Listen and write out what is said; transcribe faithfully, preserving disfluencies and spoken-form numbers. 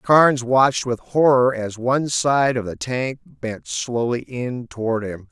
Carnes watched with horror as one side of the tank bent slowly in toward him.